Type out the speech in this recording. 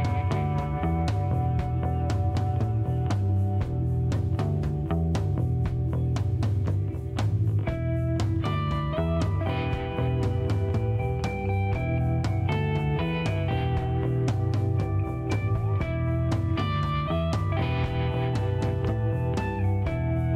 (no speech)